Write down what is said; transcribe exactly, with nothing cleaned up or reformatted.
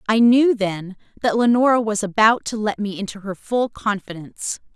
I knew then that Lenora was about to let me into her full confidence.